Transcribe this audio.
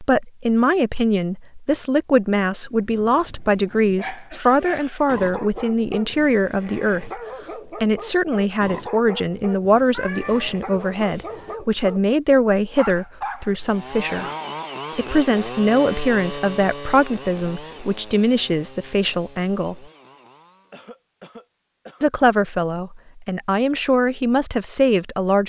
But, in my opinion, this liquid mass would be lost by degrees farther and farther within the interior of the Earth, and it certainly had its origin in the waters of the ocean overhead, which had made their way hither through some fissure. It presents no appearance of that prognathism which diminishes the facial angle. He's a clever fellow, and I am sure he must have saved a large